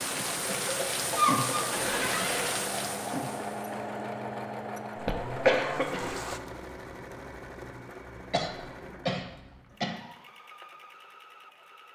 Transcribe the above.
(no speech)